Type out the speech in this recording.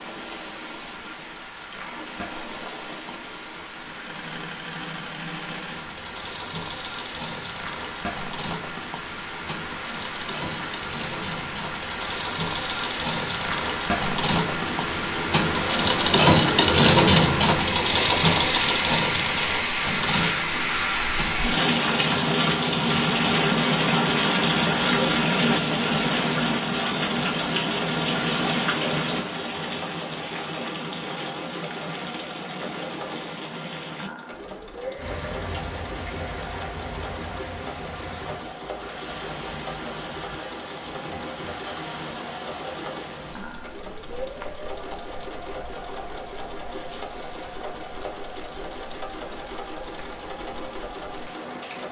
(no speech)